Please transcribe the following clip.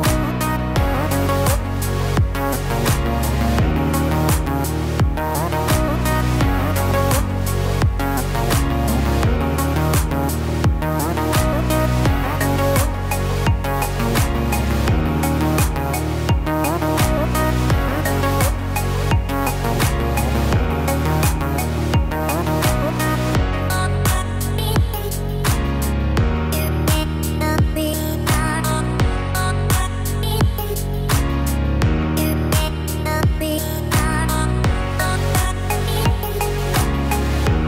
(no speech)